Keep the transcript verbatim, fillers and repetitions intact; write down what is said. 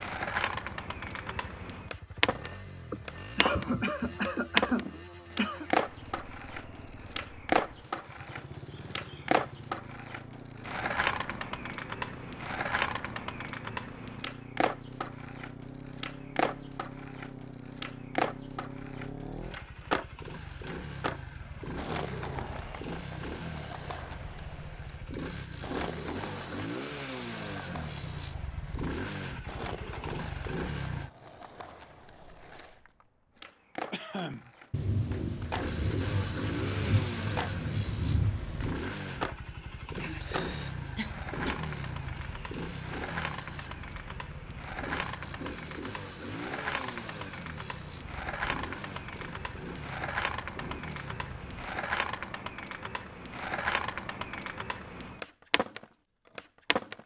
(no speech)